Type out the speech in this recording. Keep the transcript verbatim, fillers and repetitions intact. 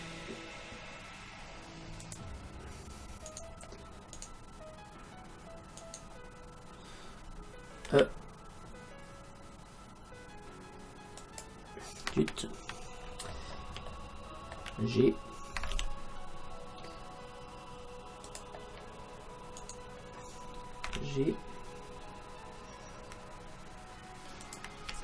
Uh. Ensuite, G. G.